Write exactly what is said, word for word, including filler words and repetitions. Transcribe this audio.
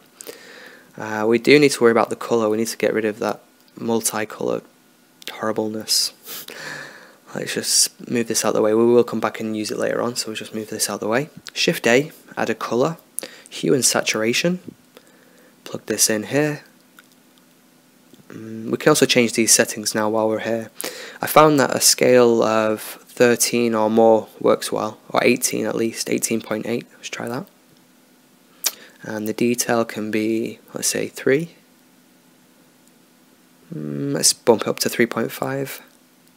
Uh, we do need to worry about the colour. We need to get rid of that multicolour horribleness. Let's just move this out of the way. We will come back and use it later on, so we'll just move this out of the way. Shift A, add a colour, hue and saturation. Plug this in here. We can also change these settings now while we're here. I found that a scale of thirteen or more works well, or eighteen at least, eighteen point eight. Let's try that. And the detail can be, let's say, three. Let's bump it up to three point five.